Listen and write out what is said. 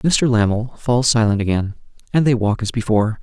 Mr. Lamel falls silent again, and they walk as before.